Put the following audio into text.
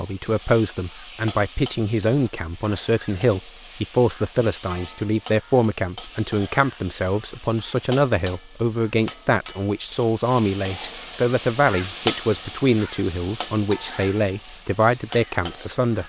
to oppose them, and by pitching his own camp on a certain hill, he forced the Philistines to leave their former camp, and to encamp themselves upon such another hill, over against that on which Saul's army lay, so that a valley, which was between the two hills on which they lay, divided their camps asunder.